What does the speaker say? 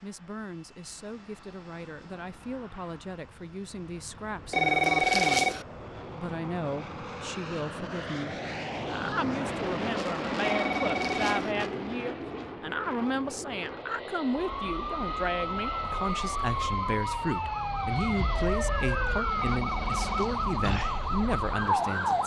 Miss Burns is so gifted a writer that I feel apologetic for using these scraps in their raw form. But I know she will forgive me. I'm used to remembering the bad clubs I've had for years, and I remember saying, I come with you, don't drag me. Conscious action bears fruit, and he who plays a part in an historic event never understands it.